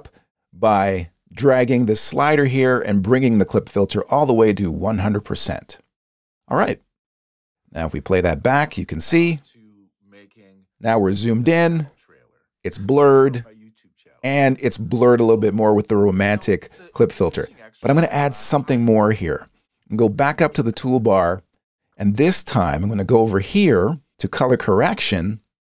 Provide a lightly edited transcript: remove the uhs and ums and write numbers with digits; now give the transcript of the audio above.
up by dragging the slider here and bringing the clip filter all the way to 100%. All right. Now if we play that back, you can see now we're zoomed in, it's blurred, and it's blurred a little bit more with the romantic clip filter. But I'm going to add something more here. I'm going to go back up to the toolbar, and this time I'm going to go over here to color correction,